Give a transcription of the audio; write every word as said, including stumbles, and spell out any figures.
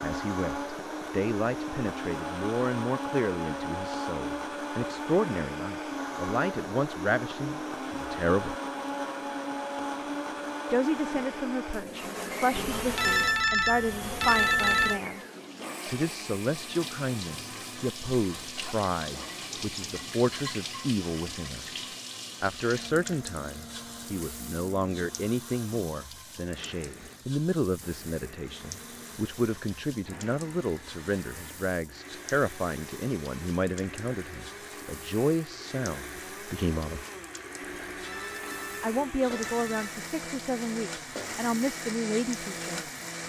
As he went, daylight penetrated more and more clearly into his soul. An extraordinary light, a light at once ravishing and terrible. Josie descended from her perch, flushed with victory, and darted a defiant glance at Anne. To this celestial kindness he opposed pride, which is the fortress of evil within us. After a certain time, he was no longer anything more than a shade. In the middle of this meditation, which would have contributed not a little to render his rags terrifying to anyone who might have encountered him, a joyous sound became audible. I won't be able to go around for six or seven weeks, and I'll miss the new lady teacher.